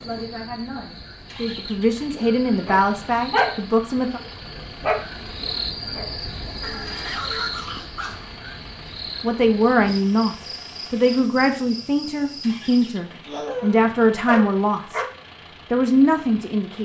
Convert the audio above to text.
What if I had none? There's the provisions hidden in the ballast bag, the books and the... What they were I knew not, but they grew gradually fainter and fainter, and after a time were lost. There was nothing to indicate